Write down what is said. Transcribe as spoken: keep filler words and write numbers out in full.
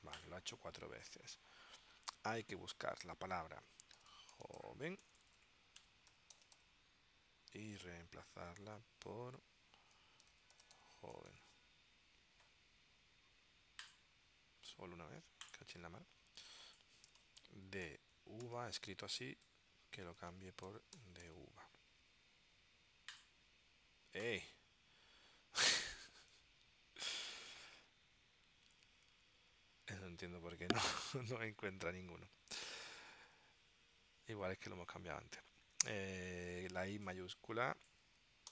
Vale, lo ha hecho cuatro veces. Hay que buscar la palabra joven y reemplazarla por joven. Solo una vez, cachín la mar. De uva, escrito así, que lo cambie por de uva. ¡Ey! No entiendo por qué no, no encuentra ninguno. Igual es que lo hemos cambiado antes. Eh, la I mayúscula